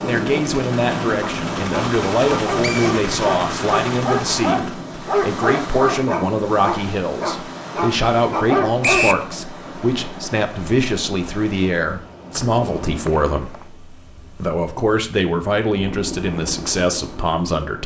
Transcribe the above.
Their gaze went in that direction, and under the light of a full moon they saw, sliding into the sea, a great portion of one of the rocky hills. They shot out great long sparks, which snapped viciously through the air. It's novelty for them. Though, of course, they were vitally interested in the success of Tom's undertaking.